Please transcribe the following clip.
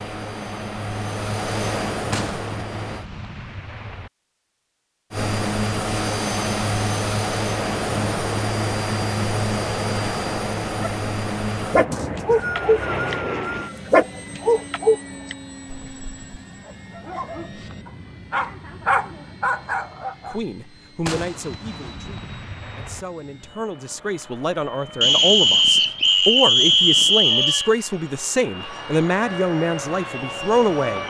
Queen, whom the knight so evilly treated, and so an eternal disgrace will light on Arthur and all of us. Or, if he is slain, the disgrace will be the same, and the mad young man's life will be thrown away.